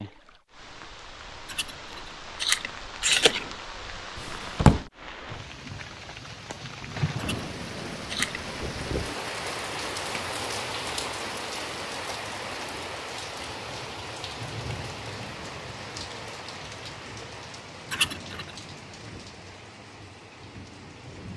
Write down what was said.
(no speech)